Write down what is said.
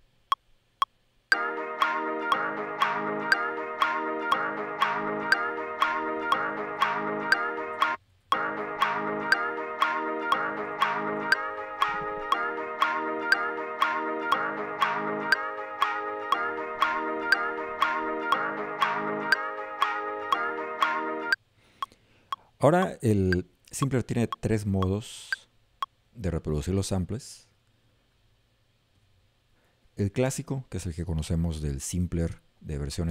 Ahora el Simpler tiene 3 modos de reproducir los samples. El clásico, que es el que conocemos del Simpler de versiones